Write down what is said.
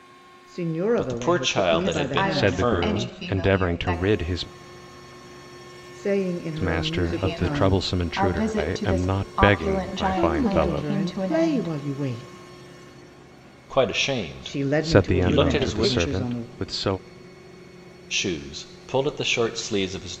But the poor child that had been said the groom, endeavoring to rid his master of the troublesome intruder. I am not begging, my fine fellow. Quite ashamed, said the animal to the servant, with soap. Shoes, pulled at the short sleeves of his